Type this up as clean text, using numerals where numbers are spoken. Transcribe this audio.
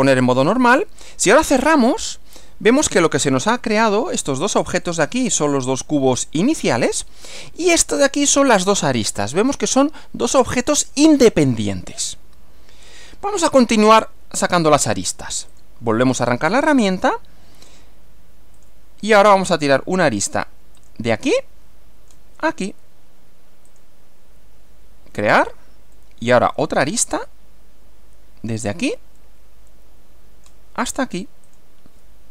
poner en modo normal. Si ahora cerramos, vemos que lo que se nos ha creado, estos dos objetos de aquí son los dos cubos iniciales, y esto de aquí son las dos aristas. Vemos que son dos objetos independientes. Vamos a continuar sacando las aristas. Volvemos a arrancar la herramienta, y ahora vamos a tirar una arista de aquí a aquí. Crear, y ahora otra arista desde aquí hasta aquí.